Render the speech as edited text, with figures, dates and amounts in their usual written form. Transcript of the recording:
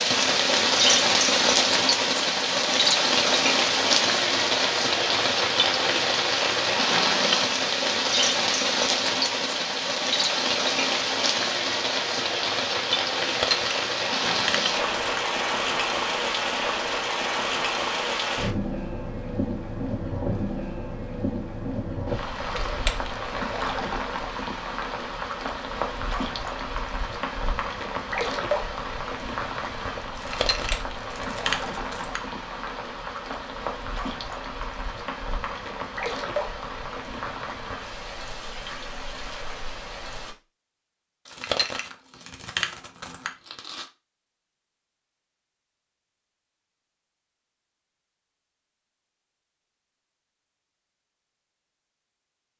(no speech)